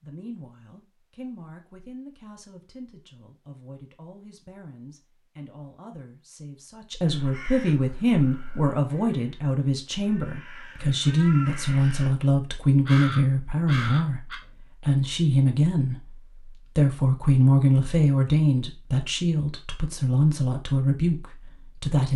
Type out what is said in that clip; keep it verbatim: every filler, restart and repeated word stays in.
The meanwhile, King Mark within the castle of Tintagel avoided all his barons, and all other, save such as were privy with him, were avoided out of his chamber, because she deemed that Sir Launcelot loved Queen Guinevere Paramour, and she him again. Therefore Queen Morgan le Fay ordained that shield to put Sir Launcelot to a rebuke, to that